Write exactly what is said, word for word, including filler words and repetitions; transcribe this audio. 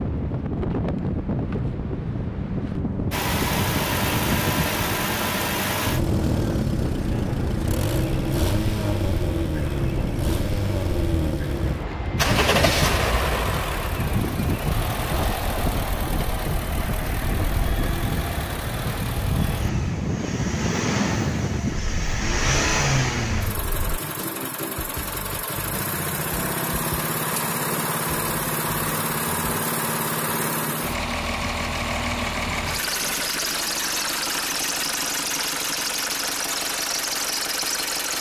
(no speech)